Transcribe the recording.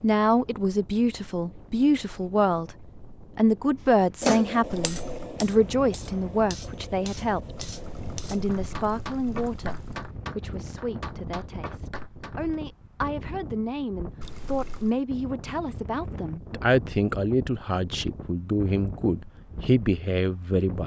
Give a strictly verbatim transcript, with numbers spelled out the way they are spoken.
Now it was a beautiful, beautiful world, and the good birds sang happily, and rejoiced in the work which they had helped, and in the sparkling water which was sweet to their taste. Only I have heard the name and thought maybe you would tell us about them. I think a little hardship will do him good. He behaved very badly.